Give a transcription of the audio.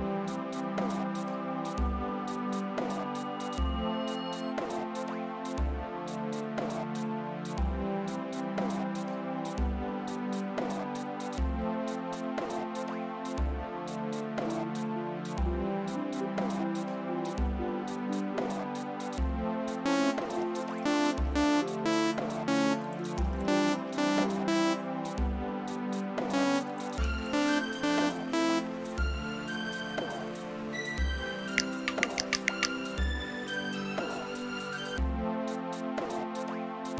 (no speech)